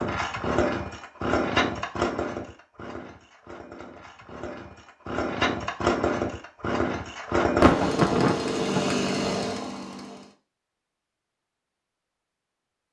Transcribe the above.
(no speech)